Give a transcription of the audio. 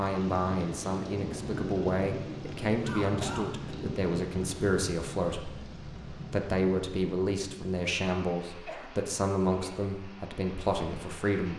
By and by, in some inexplicable way, it came to be understood that there was a conspiracy afloat, that they were to be released from their shambles, that some amongst them had been plotting for freedom.